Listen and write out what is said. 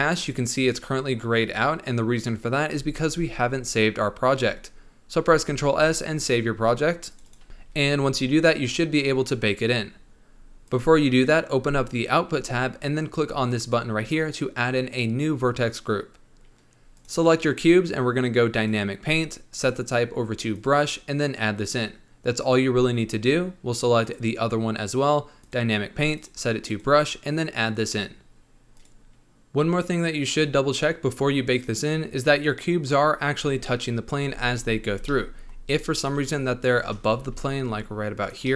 As you can see, it's currently grayed out, and the reason for that is because we haven't saved our project. So press Ctrl S and save your project. And once you do that, you should be able to bake it in. Before you do that, open up the Output tab and then click on this button right here to add in a new vertex group. Select your cubes and we're going to go Dynamic Paint, set the type over to Brush, and then add this in. That's all you really need to do. We'll select the other one as well, Dynamic Paint, set it to Brush, and then add this in. One more thing that you should double check before you bake this in is that your cubes are actually touching the plane as they go through. If for some reason that they're above the plane, like right about here,